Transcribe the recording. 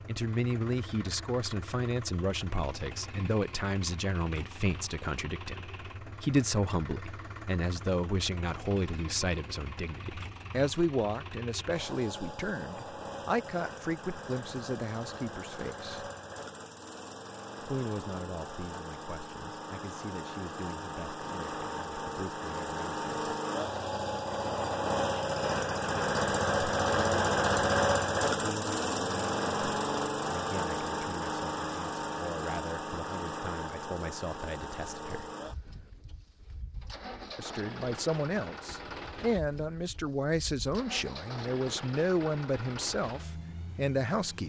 Intermittently, he discoursed on finance and Russian politics, and though at times the general made feints to contradict him, he did so humbly, and as though wishing not wholly to lose sight of his own dignity. As we walked, and especially as we turned, I caught frequent glimpses of the housekeeper's face. Queen was not at all pleased with my questions. I could see that she was doing her best to irritate me, at least for the Again, I could return myself an answer, or rather, for the 100th time, I told myself that I detested her. Registered by someone else, and on Mr. Weiss's own showing, there was no one but himself and the housekeeper.